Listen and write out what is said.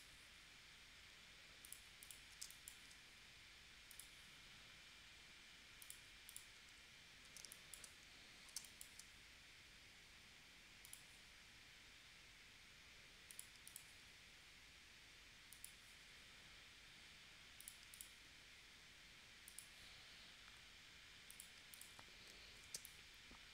(no speech)